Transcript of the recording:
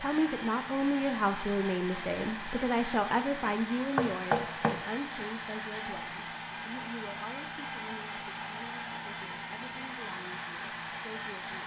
Tell me that not only your house will remain the same, but that I shall ever find you and yours unchanged as your dwelling, and that you will always continue to take care of and take care of everything belonging to you, so dear to me.